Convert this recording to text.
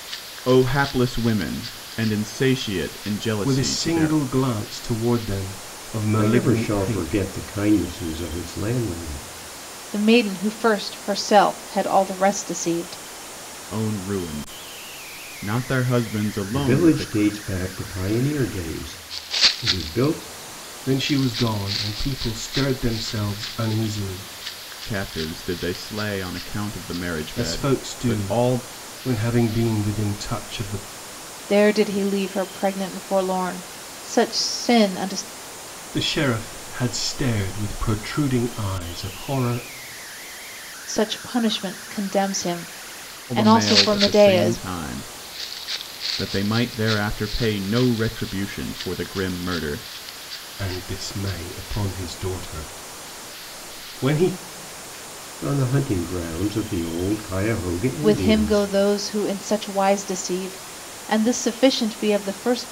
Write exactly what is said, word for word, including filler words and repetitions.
O hapless women, and insatiate in jealousy. With a single glance toward them of malignant hate. I never shall forget the kindnesses of its landlady. The maiden who first herself had all the rest deceived. Own ruin. Not their husbands alone. The village dates back to pioneer days. It was built. Then she was gone, and people stirred themselves uneasily. Captives did they slay on account of the marriage bed. As folks do, but all when having been within touch of the... There did he leave her pregnant and forlorn. Such sin unto... The sheriff had stared with protruding eyes of horror. Such punishment condemns him, and also for Medea's time, that they might thereafter pay no retribution for the grim murder and dismay upon his daughter. When he on the hunting grounds of the old Cuyahoga Indians. With him go those who in such wise deceive, and this sufficient be of the first